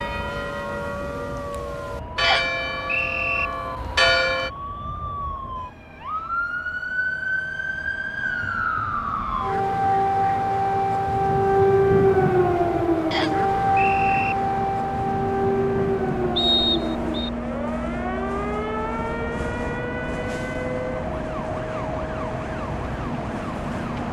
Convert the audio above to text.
(no speech)